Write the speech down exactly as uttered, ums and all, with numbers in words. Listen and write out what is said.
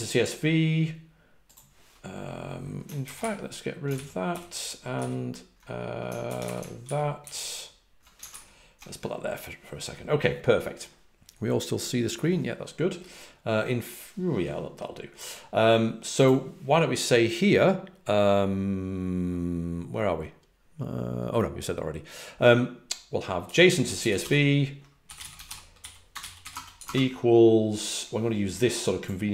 C S V. Um, in fact, let's get rid of that and uh, that. Let's put that there for, for a second. Okay, perfect. We all still see the screen. Yeah, that's good. Uh, in oh, yeah, that'll do. Um, so why don't we say here? Um, where are we? Uh, oh no, we said that already. Um, we'll have JSON to C S V equals. Well, I'm going to use this sort of convenient.